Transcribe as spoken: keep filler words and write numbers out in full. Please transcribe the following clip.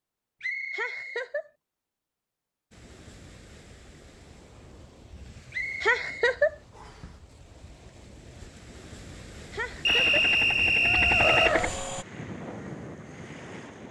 (no speech)